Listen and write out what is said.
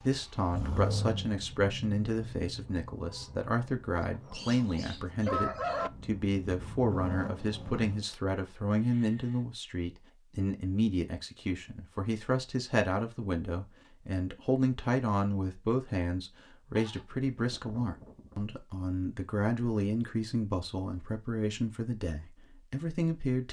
This taunt brought such an expression into the face of Nicholas that Arthur Gride plainly apprehended it to be the forerunner of his putting his threat of throwing him into the street in immediate execution, for he thrust his head out of the window, and, holding tight on with both hands, raised a pretty brisk alarm. On the gradually increasing bustle and preparation for the day, everything appeared